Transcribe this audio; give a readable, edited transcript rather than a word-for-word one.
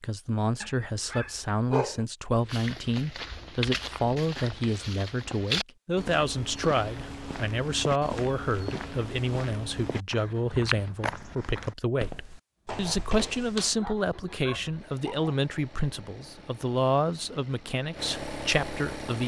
Because the monster has slept soundly since 1219, does it follow that he is never to wake? Though thousands tried, I never saw or heard of anyone else who could juggle his anvil or pick up the weight. It is a question of a simple application of the elementary principles of the laws of mechanics, chapter of the